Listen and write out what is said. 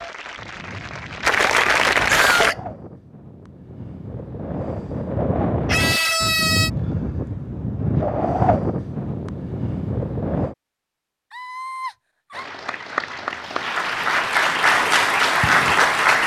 (no speech)